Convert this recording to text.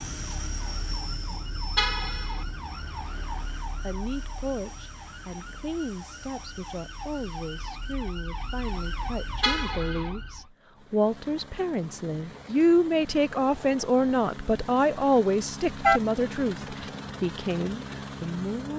A neat porch, and clean steps which are always strewn with finely cut juniper leaves. Walter's parents live. "You may take offense or not, but I always stick to Mother Truth." He came the more